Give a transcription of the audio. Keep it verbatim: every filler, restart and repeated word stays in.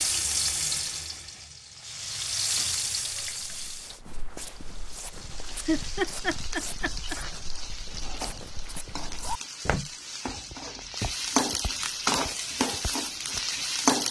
(no speech)